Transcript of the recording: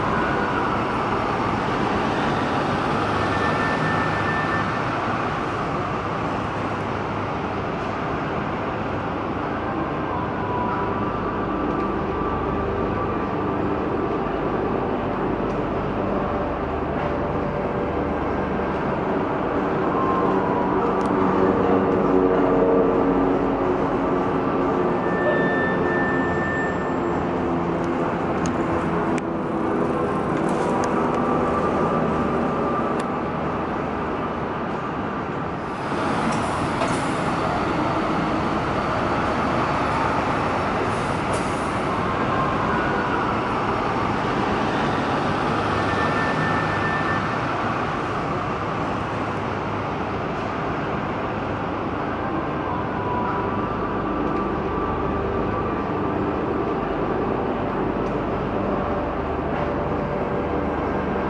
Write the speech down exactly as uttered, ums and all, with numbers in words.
(no speech)